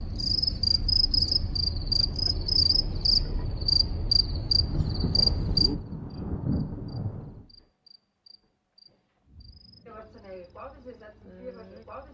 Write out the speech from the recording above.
Qual desses